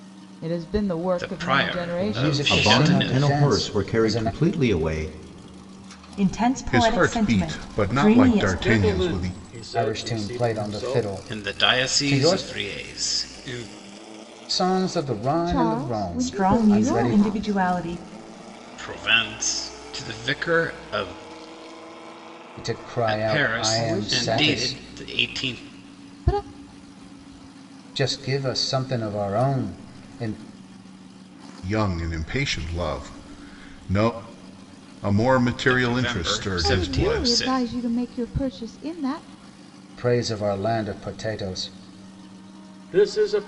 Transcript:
It has been the work of many generations. A barn and a horse were carried completely away. Intense poetic sentiment. His heart beat, but not like D'Artagnan's with the Irish tune played on the fiddle. In the Diocese of Friese. Songs of the Rhine and the Rhone. Strong musical individuality. Provence. To the vicar of to cry out, Paris, I am and dated the 18th. Just give us something of our own. Young and impatient love. No, a more material interest stirred his blood. I advise you to make your purchase in that. Praise of our land of potatoes. This is a